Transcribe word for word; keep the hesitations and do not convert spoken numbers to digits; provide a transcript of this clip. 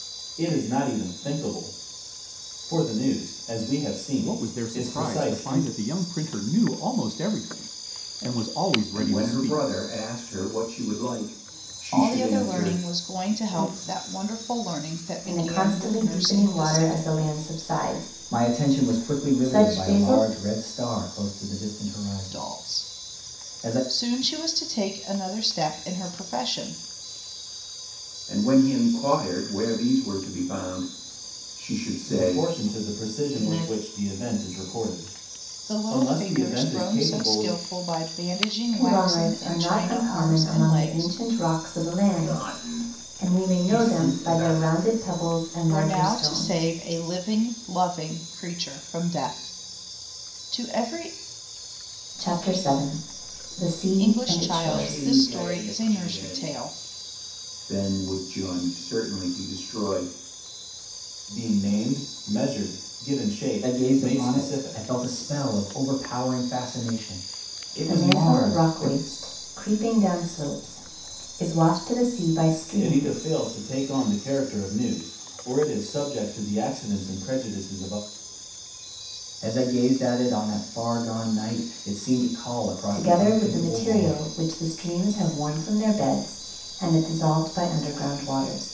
It is not even thinkable. For the news, as we have seen, what was their surprise to find that the young printer knew almost everything and was always ready to speak. When her brother asked her what she would like, she all the other learning was going to help that wonderful learning that in the constantly deepening water as the land subsides. My attention was quickly riveted by a large red star close to the distant horizon. Dolls. As I Soon she was to take another step in her profession. And when he inquired where these were to be found, she should say, proportion to the precision with which the event is recorded. The little Unless figures grown so skillful by bandaging, waxing, and china arms and legs. Ancient rocks of the land, and we may know them by their rounded pebbles and larger stones. Are now to save a living, loving creature from death. To every Chapter seven. The Sea English and child, this story is a nursery tale. Then would John certainly be destroyed. Being named, measured, given shape, I gazed upon it, I felt a spell of overpowering fascination. It was Mars. Rock waste, creeping down slopes, is washed to the sea by streams. It either fails to take on the character of news, or it is subject to the accidents and prejudices of us. As I gazed at it on that far-gone night, it seemed to call across together with the material which the streams have worn from their beds, and it dissolved by underground waters.